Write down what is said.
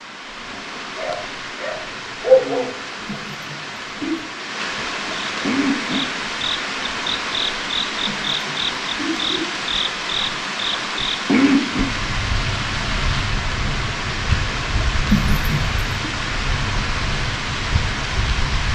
(no speech)